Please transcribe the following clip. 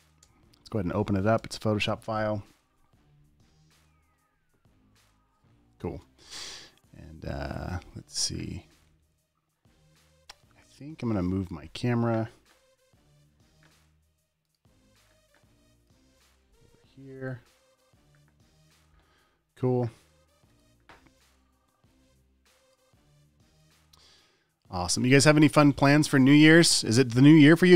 Let's go ahead and open it up. It's a Photoshop file. Cool. And let's see. I think I'm going to move my camera over here. Cool. Awesome. You guys have any fun plans for New Year's? Is it the new year for you?